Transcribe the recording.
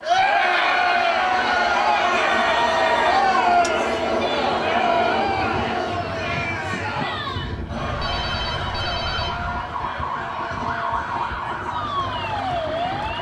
(no speech)